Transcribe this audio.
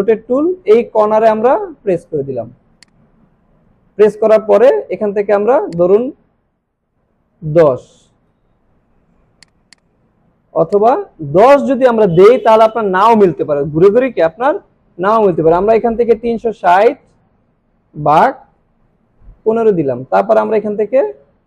Rotate টুল এই কর্নারে আমরা প্রেস করে দিলাম। প্রেস করার পরে এখান থেকে আমরা ধরুন 10 অথবা 10 যদি আমরা দেই তাহলে আপনার নাও মিলতে পারে, ঘুরে ঘুরে কি আপনার নাও মিলতে পারে। আমরা এখান থেকে 360 ভাগ 15 দিলাম, তারপর আমরা এখান থেকে